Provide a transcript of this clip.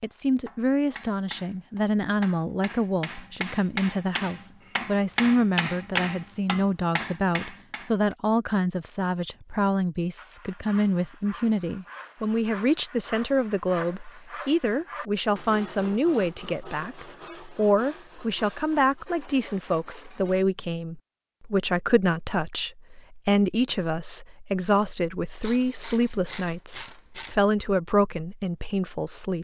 It seemed very astonishing that an animal like a wolf should come into the house, but I soon remembered that I had seen no dogs about, so that all kinds of savage, prowling beasts could come in with impunity. When we have reached the center of the globe, either we shall find some new way to get back, or we shall come back like decent folks the way we came, which I could not touch, and each of us, exhausted with 3 sleepless nights, fell into a broken and painful sleep.